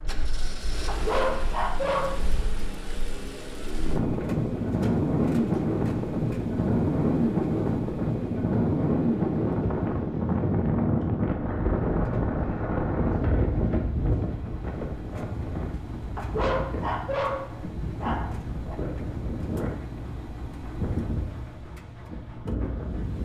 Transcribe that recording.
(no speech)